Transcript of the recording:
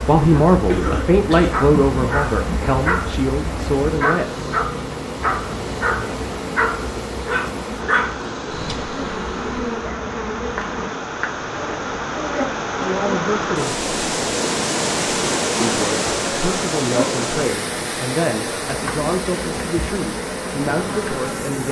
While he marveled, a faint light glowed over Hopper, helmet, shield, sword, and lance. Percival knelt and prayed, and then, as the dawn filtered through the trees, he mounted his horse and began